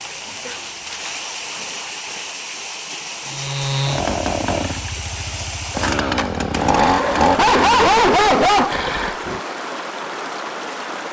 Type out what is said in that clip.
(no speech)